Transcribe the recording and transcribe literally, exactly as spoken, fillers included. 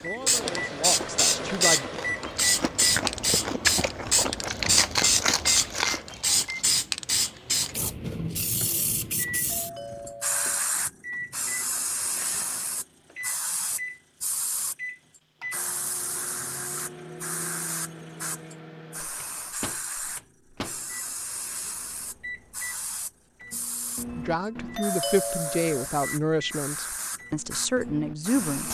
One of those locks, that's too bad. Dragged through the fifth day without nourishment. Against a certain exuberance.